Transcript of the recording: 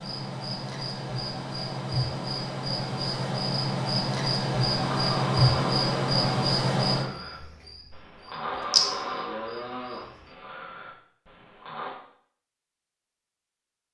(no speech)